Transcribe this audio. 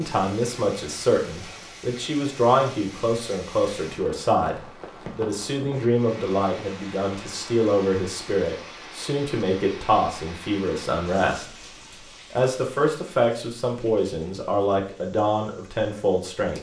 Meantime, this much is certain, that she was drawing Hugh closer and closer to her side, that a soothing dream of delight had begun to steal over his spirit, soon to make it toss in feverish unrest. As the first effects of some poisons are like a dawn of tenfold strength,